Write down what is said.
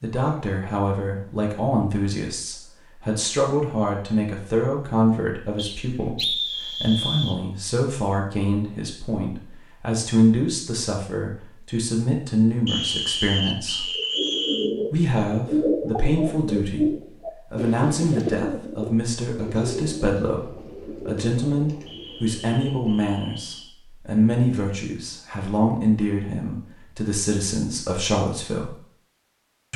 The doctor, however, like all enthusiasts, had struggled hard to make a thorough convert of his pupil, and finally so far gained his point as to induce the sufferer to submit to numerous experiments. We have the painful duty of announcing the death of Mr. Augustus Bedloe, a gentleman whose amiable manners and many virtues have long endeared him to the citizens of Charlottesville.